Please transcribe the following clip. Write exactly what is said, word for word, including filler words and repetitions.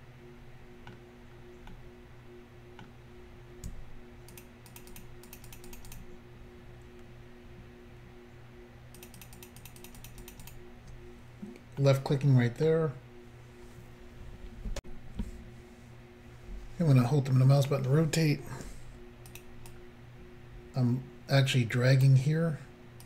Left clicking right there. I'm going to hold the mouse button to rotate. I'm actually dragging here